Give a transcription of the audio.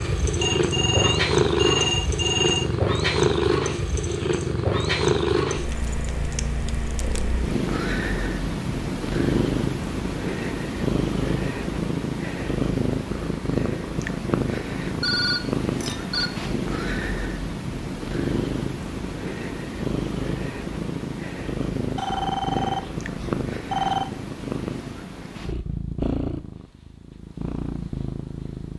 (no speech)